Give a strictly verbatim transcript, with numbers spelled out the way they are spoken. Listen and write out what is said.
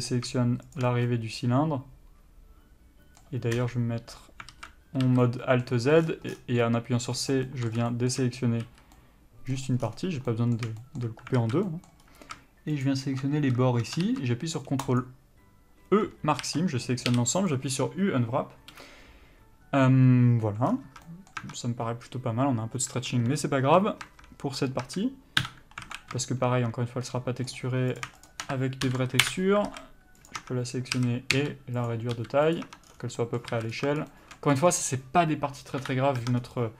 Je sélectionne l'arrivée du cylindre. Et d'ailleurs, je vais me mettre en mode Alt Z. Et, et en appuyant sur C, je viens désélectionner juste une partie. J'ai pas besoin de, de le couper en deux. Et je viens sélectionner les bords ici. J'appuie sur contrôle E, marque sim. Je sélectionne l'ensemble. J'appuie sur U, unwrap. Euh, voilà. Ça me paraît plutôt pas mal. On a un peu de stretching, mais c'est pas grave pour cette partie. Parce que pareil, encore une fois, elle ne sera pas texturée avec des vraies textures. Je peux la sélectionner et la réduire de taille, pour qu'elle soit à peu près à l'échelle. Encore une fois, ça c'est pas des parties très très graves vu notre